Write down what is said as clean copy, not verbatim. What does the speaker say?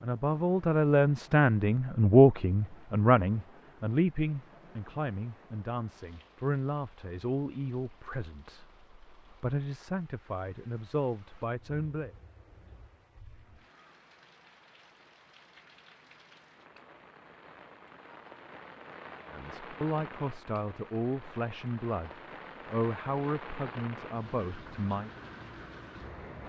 And above all that I learned standing and walking and running and leaping and climbing and dancing, for in laughter is all evil present, but it is sanctified and absolved by its own bliss. Alike hostile to all flesh and blood, oh how repugnant are both to my